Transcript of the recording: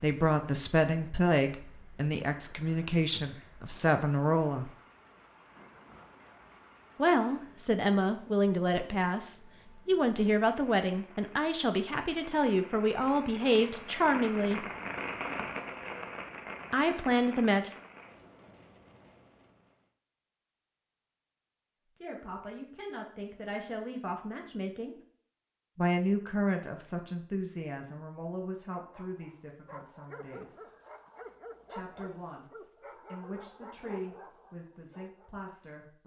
They brought the spitting plague and the excommunication of Savonarola. Well, said Emma, willing to let it pass, you want to hear about the wedding, and I shall be happy to tell you, for we all behaved charmingly. I planned the match. Dear Papa, you cannot think that I shall leave off matchmaking. By a new current of such enthusiasm, Romola was helped through these difficult summer days. Chapter 1, in which the tree with the zinc plaster